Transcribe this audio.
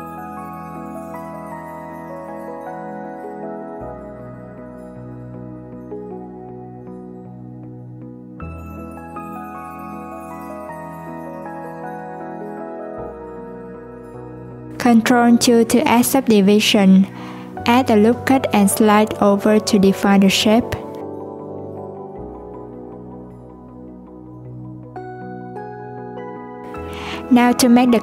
Ctrl+2 to add subdivision. Add a loop cut and slide over to define the shape. Now to make the